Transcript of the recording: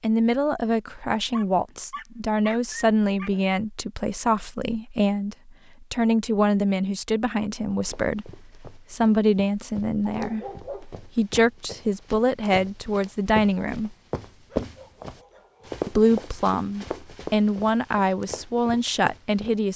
In the middle of a crashing waltz, D'Arnot suddenly began to play softly, and, turning to one of the men who stood behind him, whispered, "Somebody dancing in there." He jerked his bullet head towards the dining room, blue plum, and one eye was swollen shut and hideously